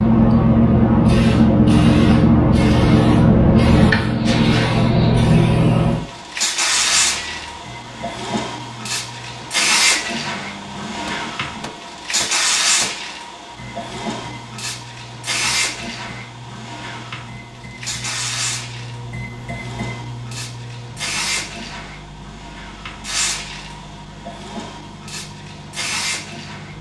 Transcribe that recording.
(no speech)